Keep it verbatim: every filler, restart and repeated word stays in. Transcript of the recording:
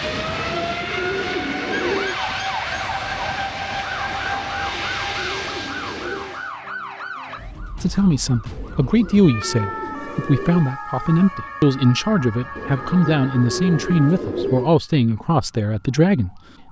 So tell me something. A great deal, you said. If we found that coffin empty, those in charge of it have come down in the same train with us. We're all staying across there at the Dragon.